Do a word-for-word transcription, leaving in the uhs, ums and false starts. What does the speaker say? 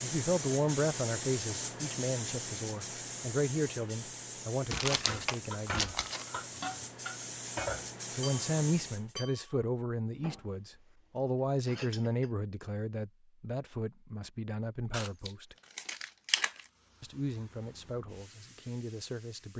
As we felt the warm breath on our faces, each man checked his oar. And right here, children, I want to correct a mistaken idea. So when Sam Eastman cut his foot over in the East Woods, all the wiseacres in the neighborhood declared that that foot must be done up in powder post, just oozing from its spout holes as it came to the surface to breathe.